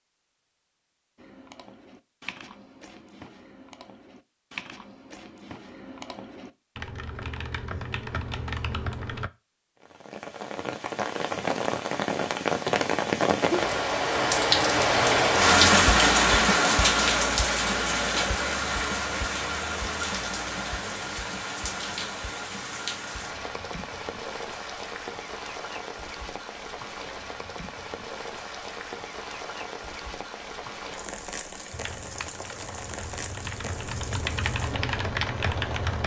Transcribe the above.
(no speech)